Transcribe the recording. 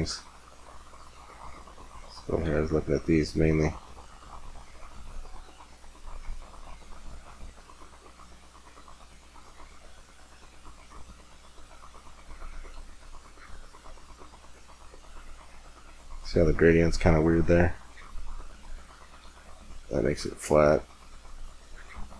Let's go ahead and look at these mainly. See how the gradient's kind of weird there? That makes it flat.